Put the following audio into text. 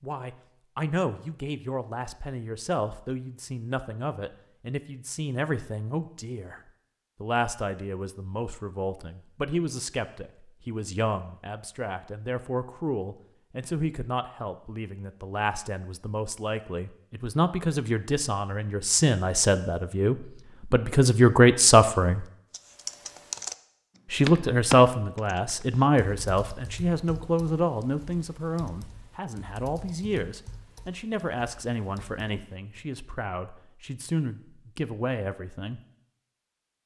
Why, I know you gave your last penny yourself, though you'd seen nothing of it, and if you'd seen everything, oh dear. The last idea was the most revolting, but he was a skeptic. He was young, abstract, and therefore cruel, and so he could not help believing that the last end was the most likely. It was not because of your dishonor and your sin I said that of you, but because of your great suffering. She looked at herself in the glass, admired herself, and she has no clothes at all, no things of her own, hasn't had all these years, and she never asks anyone for anything. She is proud. She'd sooner give away everything.